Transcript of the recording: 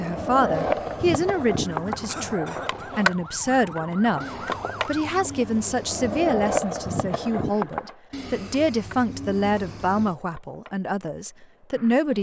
to her father, he is an original, it is true, and an absurd one enough, but he has given such severe lessons to Sir Hugh Halbert, that dear defunct the Laird of Balmawhapple, and others, that nobody